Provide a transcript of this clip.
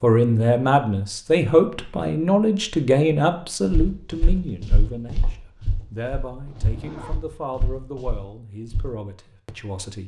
For in their madness they hoped by knowledge to gain absolute dominion over nature, thereby taking from the Father of the world his prerogative, virtuosity.